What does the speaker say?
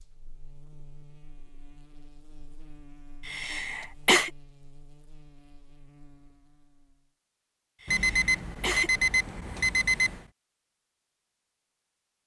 (no speech)